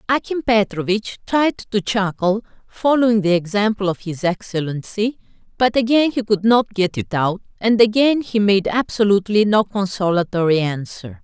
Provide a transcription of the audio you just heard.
Akim Petrovich tried to chuckle, following the example of His Excellency, but again he could not get it out, and again he made absolutely no consolatory answer.